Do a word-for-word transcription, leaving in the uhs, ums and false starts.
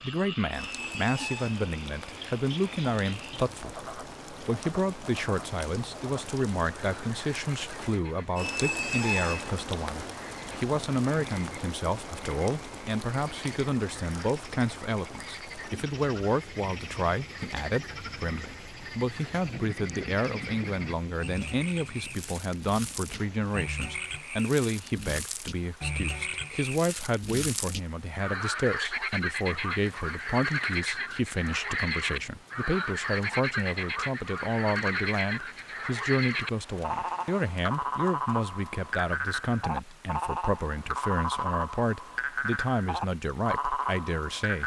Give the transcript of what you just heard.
The great man, massive and benignant, had been looking at him thoughtfully. When he broke the short silence, it was to remark that concessions flew about thick in the air of Costaguana. He was an American himself, after all, and perhaps he could understand both kinds of eloquence. If it were worthwhile to try, he added, grimly. But he had breathed the air of England longer than any of his people had done for three generations, and really he begged to be excused. His wife had waiting for him at the head of the stairs, and before he gave her the parting kiss, he finished the conversation. The papers had unfortunately trumpeted all over the land his journey to Costaguana. On the other hand, Europe must be kept out of this continent, and for proper interference on our part, the time is not yet ripe, I dare say.